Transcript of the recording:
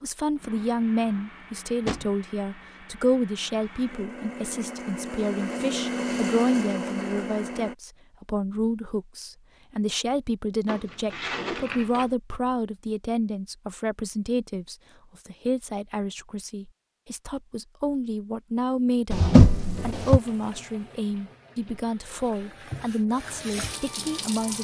It was fun for the young men, whose tale is told here, to go with the Shell people and assist in spearing fish or drawing them from the river's depths upon rude hooks. And the Shell people did not object, but were rather proud of the attendance of representatives of the hillside aristocracy. His thought was only what now made up an overmastering aim. He began to fall, and the nuts lay thickly among the